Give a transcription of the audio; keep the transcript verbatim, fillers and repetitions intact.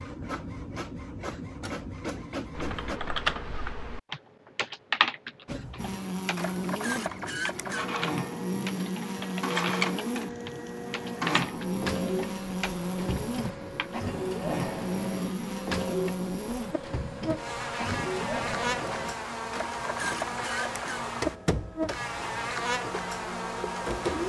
(no speech)